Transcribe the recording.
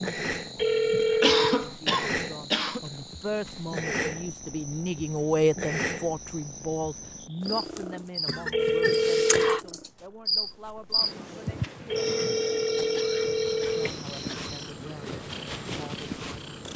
From the first moment she used to be nigging away at them 4-tree balls, knocking them in among the birds. There weren't no flower blossoms when they could see them. John, however, turned it round and called her smartly.